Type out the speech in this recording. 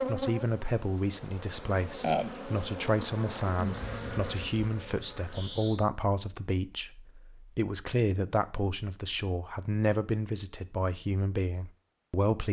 Not even a pebble recently displaced, not a trace on the sand, not a human footstep on all that part of the beach. It was clear that that portion of the shore had never been visited by a human being. Well pleased